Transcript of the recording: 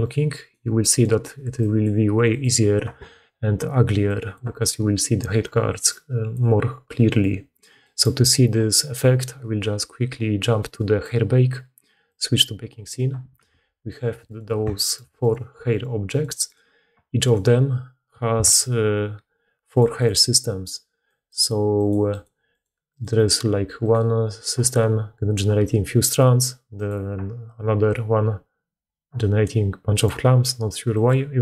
looking, you will see that it will be way easier and uglier, because you will see the head cards more clearly. So to see this effect, I will just quickly jump to the hair bake, switch to baking scene. We have those 4 hair objects. Each of them has 4 hair systems. So there is like one system generating few strands, then another one generating bunch of clumps, not sure why.